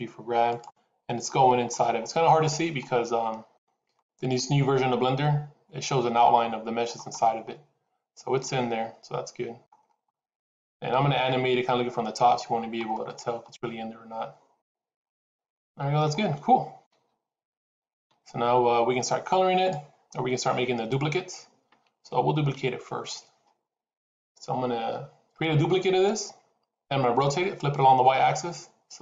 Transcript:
for grab, and it's going inside of it. It's kind of hard to see because in this new version of Blender, it shows an outline of the meshes inside of it. So it's in there, so that's good. And I'm going to animate it kind of looking from the top so you want to be able to tell if it's really in there or not. There we go, that's good, cool. So now we can start coloring it, or we can start making the duplicates. So we'll duplicate it first. So I'm going to create a duplicate of this, and I'm going to rotate it, flip it along the y-axis.